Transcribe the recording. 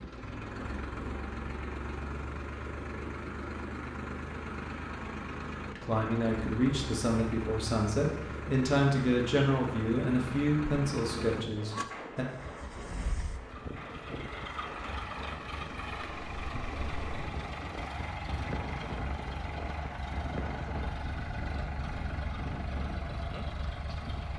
Climbing, I could reach the summit before sunset, in time to get a general view and a few pencil sketches.